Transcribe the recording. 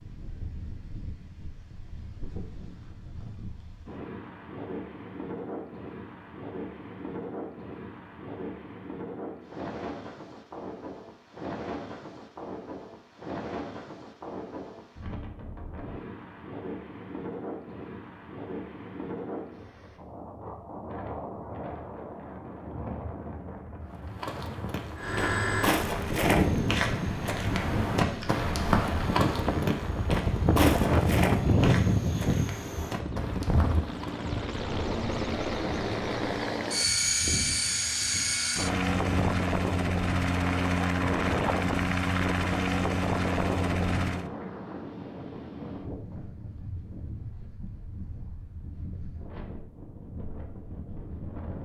(no speech)